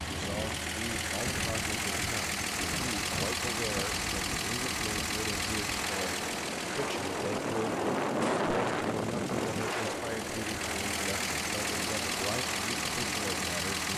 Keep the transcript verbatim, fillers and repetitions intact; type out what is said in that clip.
resolve these all the conflicts of the time. He is quite aware that the English name would appear as fiction that would know nothing that has inspired Peter to intellectual self-development life and particular matters in